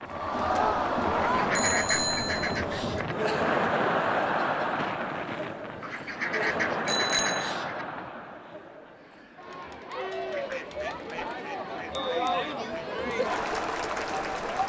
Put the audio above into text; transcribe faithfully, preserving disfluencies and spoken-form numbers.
(no speech)